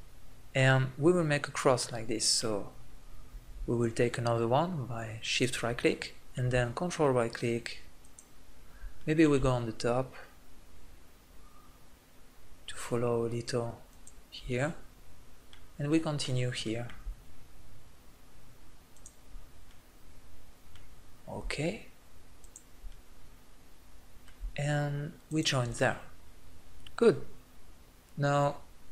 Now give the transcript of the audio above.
And we will make a cross like this. So we will take another one by shift right click and then control right click. Maybe we go on the top to follow a little here, and we continue here. Okay, and we join there. Good. Now